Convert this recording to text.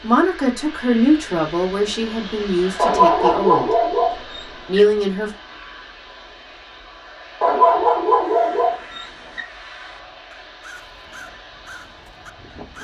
Monica took her new trouble where she had been used to take the old. Kneeling in her